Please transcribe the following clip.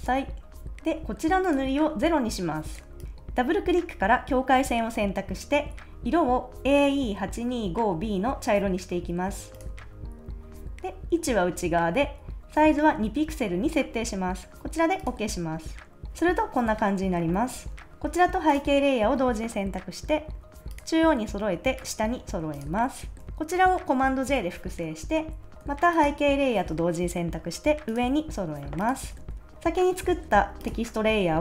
さい。で、こちらの塗りを0にします。ダブルクリックから境界線を選択して、色を AE825B の茶色にしていきます。で、位置は内側で、サイズは2ピクセルに設定します。こちらで OK します。するとこんな感じになります。こちらと背景レイヤーを同時に選択して、中央に揃えて下に揃えます。こちらをコマンド J で複製して、また背景レイヤーと同時に選択して上に揃えます。先に作ったテキストレイヤー